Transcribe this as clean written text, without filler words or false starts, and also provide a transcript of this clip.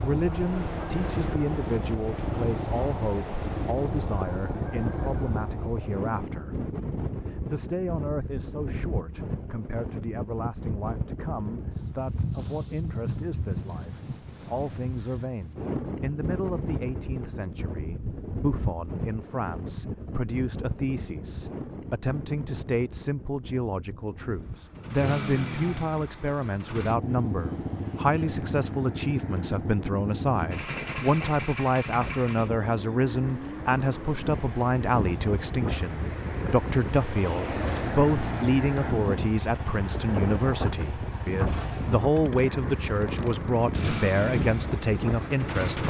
Religion teaches the individual to place all hope, all desire in a problematical hereafter. The stay on earth is so short compared to the everlasting life to come that of what interest is this life? All things are vain. In the middle of the 18th century, Buffon in France produced a thesis attempting to state simple geological truths. There have been futile experiments without number. Highly successful achievements have been thrown aside. One type of life after another has arisen and has pushed up a blind alley to extinction. Dr. Duffield, both leading authorities at Princeton University. The whole weight of the church was brought to bear against the taking of interest